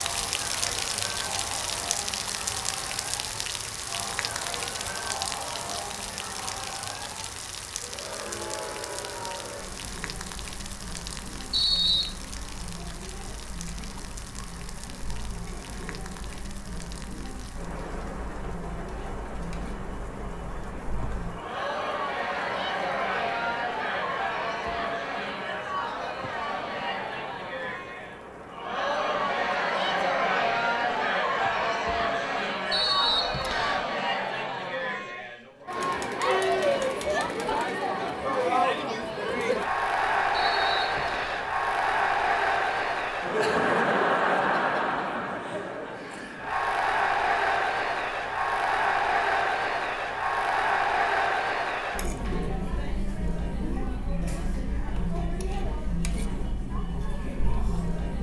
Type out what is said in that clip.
(no speech)